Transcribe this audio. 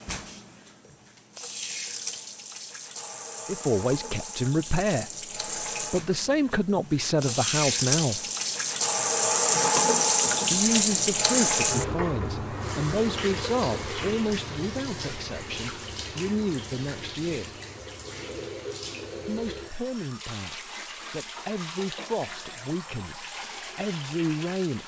if always kept in repair. But the same could not be said of the house now. He uses the fruit that he finds, and those fruits are, almost without exception, renewed the next year. The most permanent part, that every frost weakens, every rain